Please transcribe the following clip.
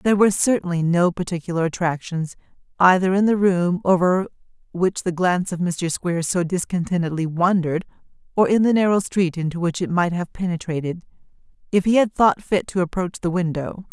There were certainly no particular attractions, either in the room over which the glance of Mr. Square so discontentedly wandered, or in the narrow street into which it might have penetrated. If he had thought fit to approach the window,